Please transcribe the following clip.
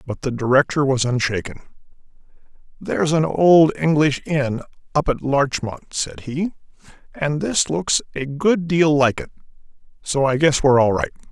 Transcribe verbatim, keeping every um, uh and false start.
But the director was unshaken. "There's an old English inn up at Larchmont," said he, "and this looks a good deal like it. So I guess we're all right."